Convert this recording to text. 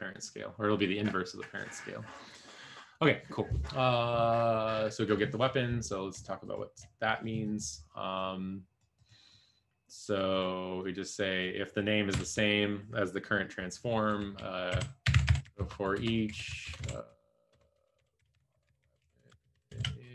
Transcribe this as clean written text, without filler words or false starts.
parent scale, or it'll be the inverse of the parent scale. Okay, cool. So go get the weapon. So let's talk about what that means. So we just say if the name is the same as the current transform, for each